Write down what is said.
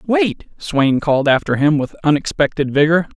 "Wait!" Swain called after him with unexpected vigor.